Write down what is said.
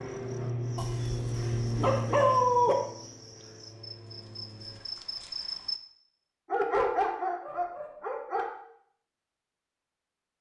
(no speech)